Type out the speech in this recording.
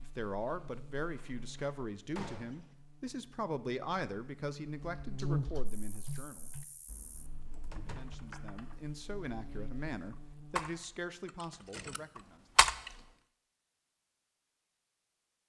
If there are but very few discoveries due to him, this is probably either because he neglected to record them in his journal, or mentions them in so inaccurate a manner that it is scarcely possible to recognize them.